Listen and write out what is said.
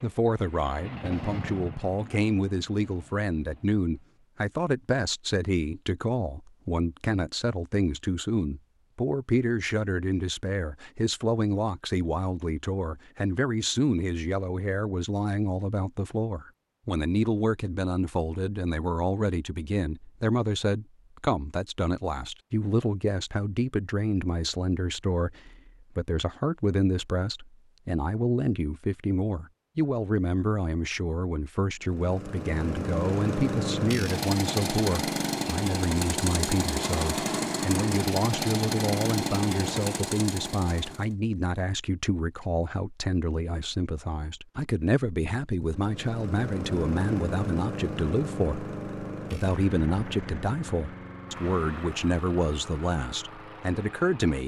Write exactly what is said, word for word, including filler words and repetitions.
The fourth arrived, and punctual Paul came with his legal friend at noon. "I thought it best," said he, "to call. One cannot settle things too soon." Poor Peter shuddered in despair. His flowing locks he wildly tore, and very soon his yellow hair was lying all about the floor. When the needlework had been unfolded and they were all ready to begin, their mother said, "Come, that's done at last. You little guessed how deep it drained my slender store. But there's a heart within this breast, and I will lend you fifty more. You well remember, I am sure, when first your wealth began to go, and people sneered at one so poor. I never used my Peter so. And when you'd lost your little all and found yourself a thing despised, I need not ask you to recall how tenderly I sympathized. I could never be happy with my child married to a man without an object to live for, without even an object to die for." Word which never was the last. And it occurred to me